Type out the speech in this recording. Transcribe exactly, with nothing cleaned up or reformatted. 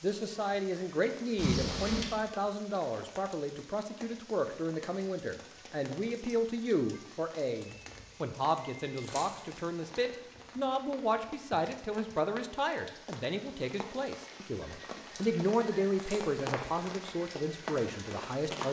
This society is in great need of twenty-five thousand dollars properly to prosecute its work during the coming winter, and we appeal to you for aid. When Hob gets into his box to turn the spit, Nob will watch beside it till his brother is tired, and then he will take his place. And ignore the daily papers as a positive source of inspiration to the highest